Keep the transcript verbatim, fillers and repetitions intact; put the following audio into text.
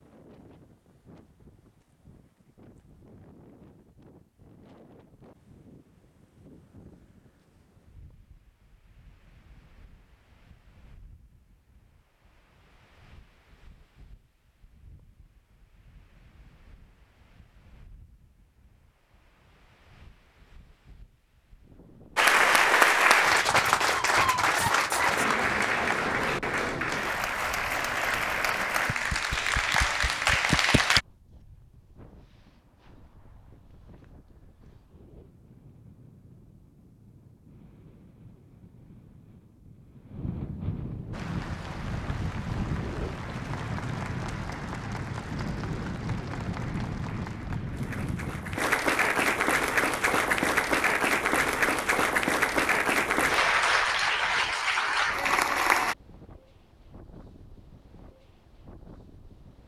(no speech)